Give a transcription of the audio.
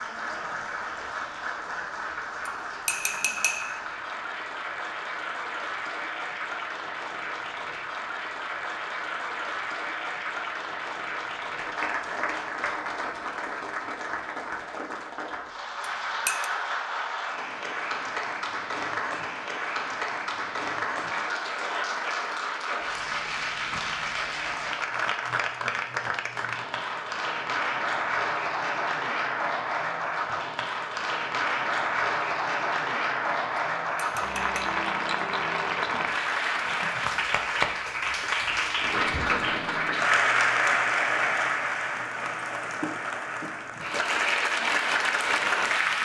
(no speech)